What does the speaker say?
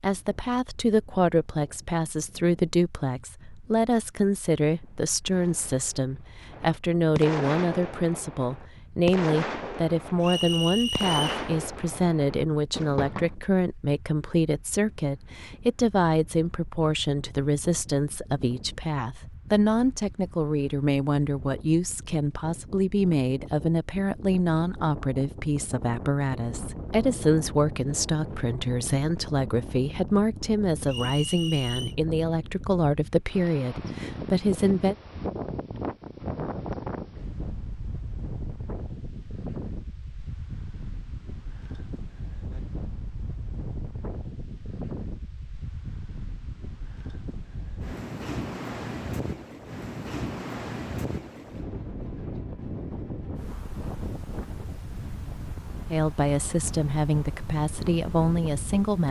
As the path to the quadruplex passes through the duplex, let us consider the Stearns system, after noting one other principle, namely that if more than one path is presented in which an electric current may complete its circuit, it divides in proportion to the resistance of each path. The non-technical reader may wonder what use can possibly be made of an apparently non-operative piece of apparatus. Edison's work in stock printers and telegraphy had marked him as a rising man in the electrical art of the period, but his invention hailed by a system having the capacity of only a single